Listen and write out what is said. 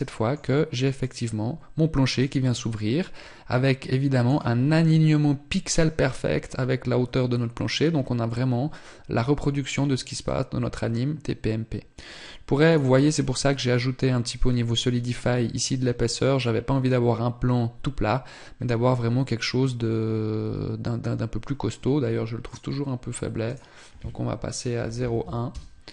cette fois que j'ai effectivement mon plancher qui vient s'ouvrir avec évidemment un alignement pixel perfect avec la hauteur de notre plancher. Donc on a vraiment la reproduction de ce qui se passe dans notre anime TPMP. Vous voyez, c'est pour ça que j'ai ajouté un petit peu au niveau Solidify ici de l'épaisseur. J'avais pas envie d'avoir un plan tout plat, mais d'avoir vraiment quelque chose d'un peu plus costaud. D'ailleurs, je le trouve toujours un peu faiblet. Donc on va passer à 0,1.